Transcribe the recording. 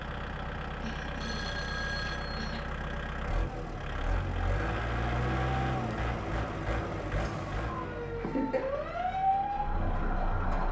(no speech)